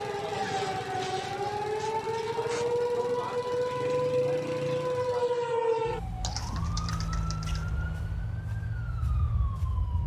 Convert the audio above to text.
(no speech)